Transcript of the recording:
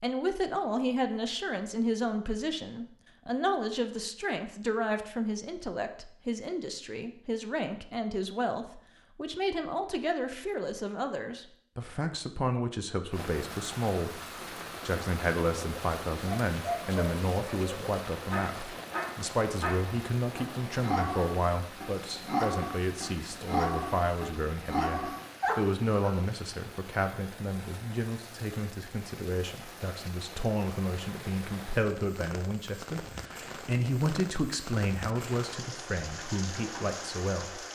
and with it all he had an assurance in his own position, a knowledge of the strength derived from his intellect, his industry, his rank, and his wealth, which made him altogether fearless of others. The facts upon which his hopes were based were small. Jackson had less than 5,000 men, and in the north he was wiped off the map. Despite his will, he could not keep them trembling for a while, but presently it ceased, although the fire was growing heavier. It was no longer necessary for cabinet members and generals to take him into consideration. Jackson was torn with emotion at being compelled to abandon Winchester, and he wanted to explain how it was to the friend whom he liked so well,